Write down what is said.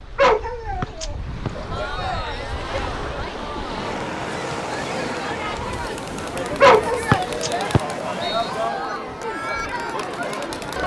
(no speech)